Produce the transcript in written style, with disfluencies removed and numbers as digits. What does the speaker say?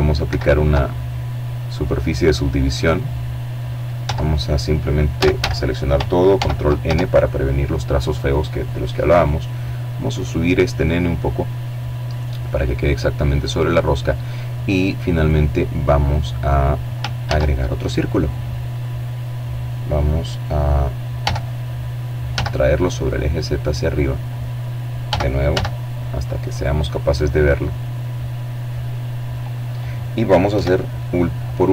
Vamos a aplicar una superficie de subdivisión. Vamos a simplemente seleccionar todo, control N para prevenir los trazos feos de los que hablábamos. Vamos a subir este nene un poco para que quede exactamente sobre la rosca, y finalmente vamos a agregar otro círculo. Vamos a traerlo sobre el eje Z hacia arriba de nuevo hasta que seamos capaces de verlo, y vamos a hacer por